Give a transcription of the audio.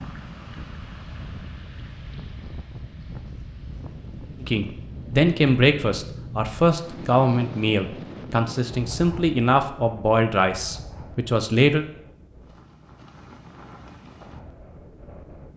Then came breakfast, our first government meal, consisting simply enough of boiled rice, which was later